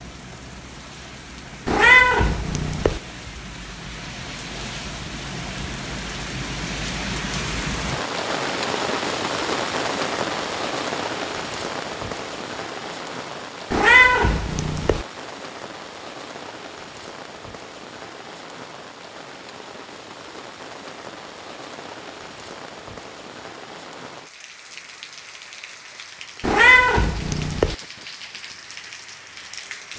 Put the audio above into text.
(no speech)